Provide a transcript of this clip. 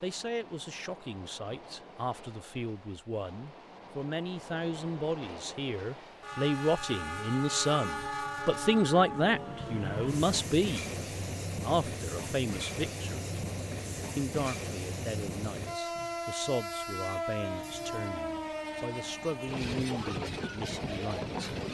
They say it was a shocking sight after the field was won, for many thousand bodies here lay rotting in the sun. But things like that, you know, must be after a famous victory. In darkly at dead of night, the sods with our bayonets turning, by the struggling moonbeams misty light,